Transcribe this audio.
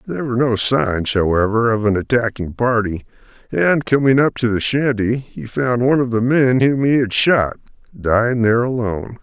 There were no signs, however, of an attacking party, and coming up to the shanty, he found one of the men whom he had shot, dying there alone.